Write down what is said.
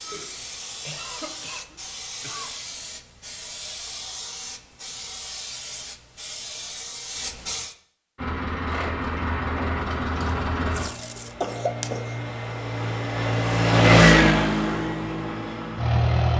(no speech)